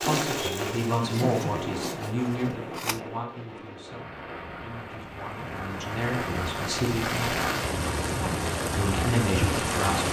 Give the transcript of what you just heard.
Constantly, he wants more what is new, marketing for yourself. Not just one generic or specific. You can imagine